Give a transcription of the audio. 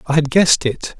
I had guessed it.